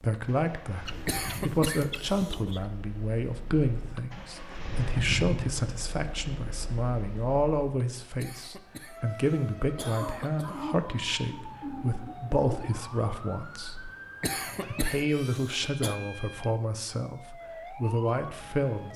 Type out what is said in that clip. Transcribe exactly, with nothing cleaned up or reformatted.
back like that. It was a gentlemanly way of doing things, and he showed his satisfaction by smiling all over his face and giving the big right hand a hearty shake with both his rough ones. A pale little shadow of her former self, with a white film